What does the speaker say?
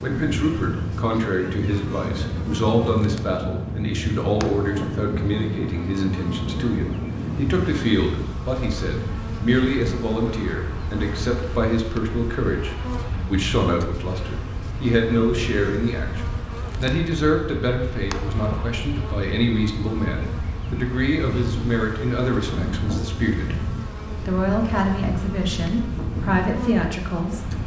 When Prince Rupert, contrary to his advice, resolved on this battle and issued all orders without communicating his intentions to him, he took the field, what he said, merely as a volunteer and except by his personal courage, which shone out with lustre. He had no share in the action. That he deserved a better fate was not questioned by any reasonable man. The degree of his merit in other respects was disputed. The Royal Academy Exhibition, private theatricals,